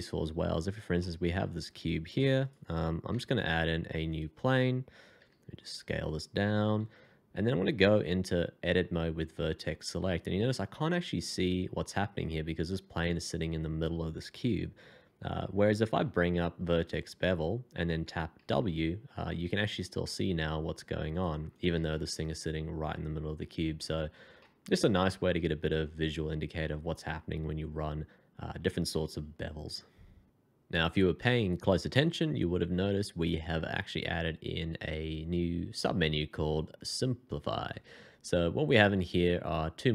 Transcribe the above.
useful as well. As if, for instance, we have this cube here. I'm just going to add in a new plane. Let me just scale this down. And then I'm going to go into edit mode with vertex select. And you notice I can't actually see what's happening here because this plane is sitting in the middle of this cube. Whereas if I bring up vertex bevel and then tap W, you can actually still see now what's going on, even though this thing is sitting right in the middle of the cube. So just a nice way to get a bit of visual indicator of what's happening when you run different sorts of bevels. Now, if you were paying close attention, you would have noticed we have actually added in a new submenu called Simplify. So what we have in here are two